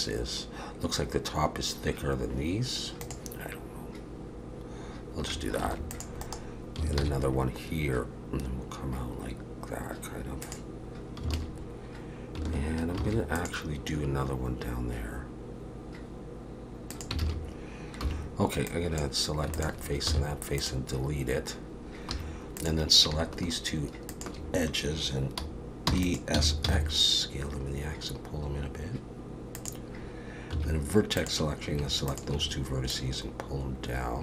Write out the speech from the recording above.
is. Looks like the top is thicker than these. I don't know. I'll just do that. And another one here, and then we'll come out like that, kind of. And I'm gonna actually do another one down there. Okay, I'm gonna select that face and delete it. And then select these two edges and ESX, scale them in the X and pull them in a bit. Then vertex selection, I'm going to select those two vertices and pull them down.